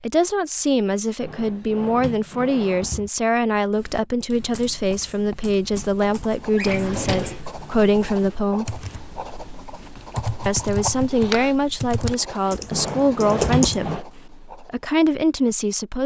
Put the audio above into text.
It does not seem as if it could be more than 40 years since Sarah and I looked up into each other's face from the page as the lamplit grew dim and said, quoting from the poem, "Yes, there was something very much like what is called a schoolgirl friendship, a kind of intimacy supposed